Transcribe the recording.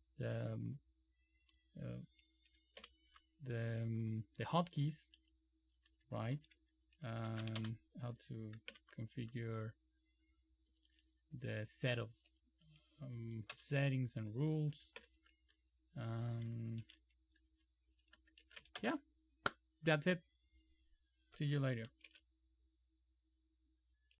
hotkeys, right? And how to configure the set of settings and rules. Yeah, that's it. See you later.